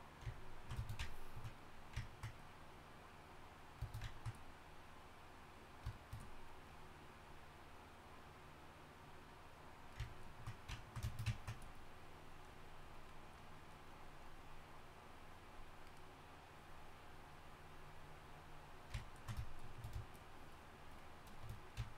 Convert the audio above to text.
(no speech)